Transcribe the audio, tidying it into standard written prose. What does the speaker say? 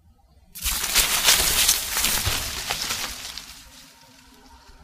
(no speech)